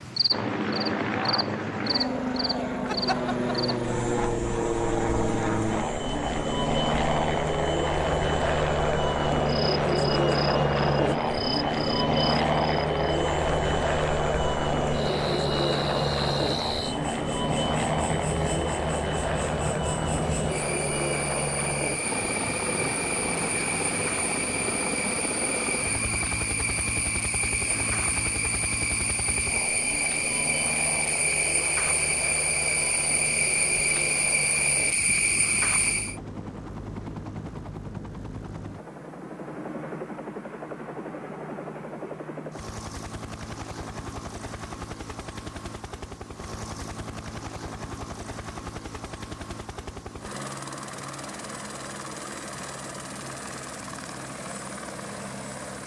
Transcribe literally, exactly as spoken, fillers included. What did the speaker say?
(no speech)